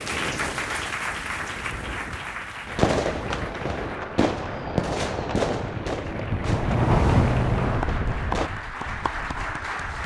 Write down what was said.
(no speech)